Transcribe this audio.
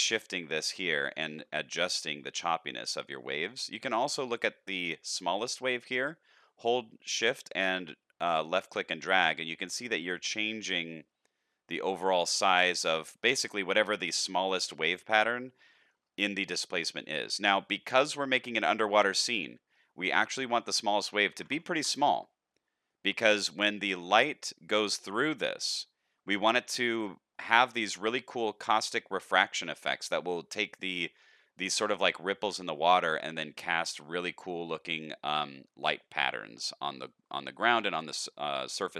shifting this here and adjusting the choppiness of your waves. You can also look at the smallest wave here, hold shift and left click and drag, and you can see that you're changing the overall size of basically whatever the smallest wave pattern in the displacement is. Now, because we're making an underwater scene, we actually want the smallest wave to be pretty small, because when the light goes through this, we want it to have these really cool caustic refraction effects that will take these sort of like ripples in the water and then cast really cool looking light patterns on the ground and on the surface